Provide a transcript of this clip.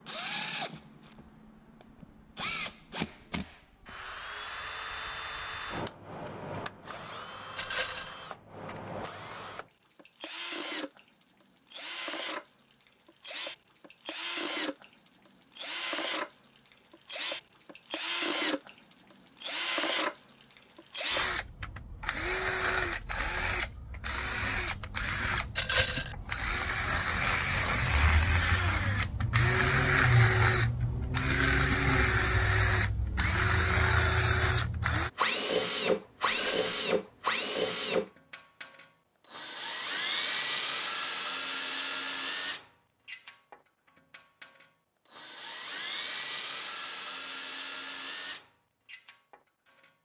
(no speech)